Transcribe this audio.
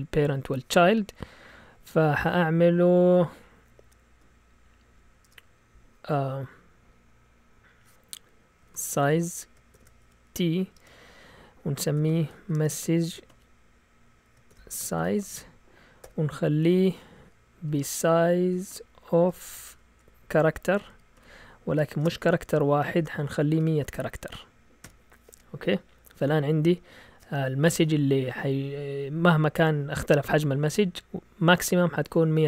البيرنت والتشايلد، فهأعمله size t ونسميه message size ونخليه بsize of character، ولكن مش كاركتر واحد، هنخليه 100 كاركتر. اوكي، فالآن عندي المسج اللي مهما كان اختلف حجم المسج ماكسيمم حتكون 100